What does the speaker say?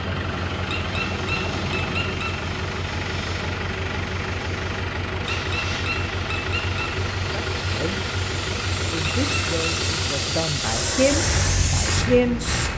Okay. So this was done by him,